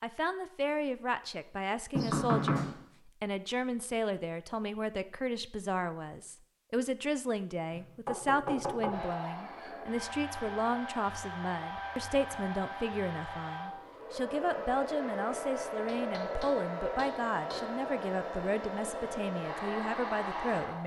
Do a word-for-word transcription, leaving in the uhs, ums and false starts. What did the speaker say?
I found the ferry of Ratchik by asking a soldier, and a German sailor there told me where the Kurdish bazaar was. It was a drizzling day, with a southeast wind blowing, and the streets were long troughs of mud, her statesmen don't figure enough on. She'll give up Belgium and Alsace-Lorraine and Poland, but by God, she'll never give up the road to Mesopotamia till you have her by the throat and